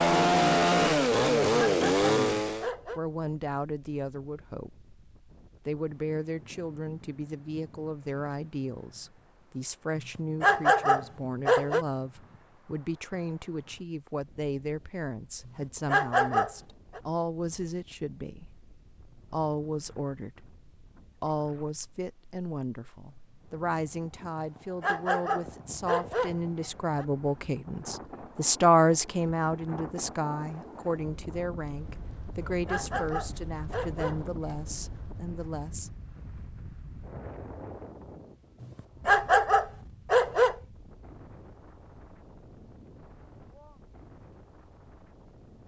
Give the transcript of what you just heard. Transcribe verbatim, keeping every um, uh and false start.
Where one doubted, the other would hope. They would bear their children to be the vehicle of their ideals. These fresh new creatures, born of their love, would be trained to achieve what they, their parents, had somehow missed. All was as it should be. All was ordered. All was fit and wonderful. The rising tide filled the world with its soft and indescribable cadence. The stars came out into the sky, according to their rank, the greatest first, and after them the less, and the less.